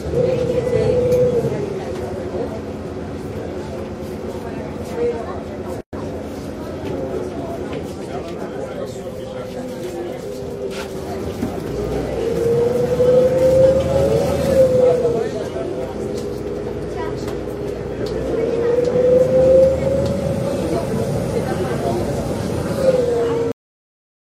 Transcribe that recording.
(no speech)